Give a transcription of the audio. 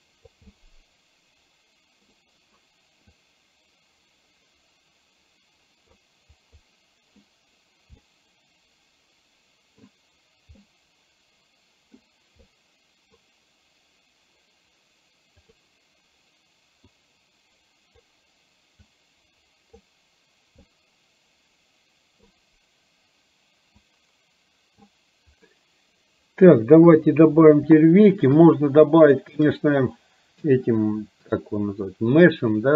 Так, давайте добавим теперь веки. Можно добавить, конечно, этим, как он называется, мешем, да.